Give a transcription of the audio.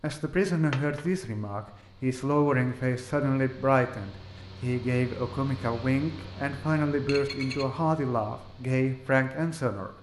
As the prisoner heard this remark, his lowering face suddenly brightened. He gave a comical wink and finally burst into a hearty laugh, gay, frank and sonorous.